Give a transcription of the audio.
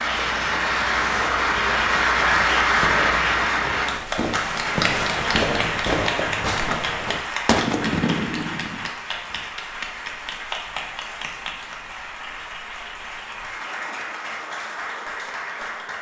(no speech)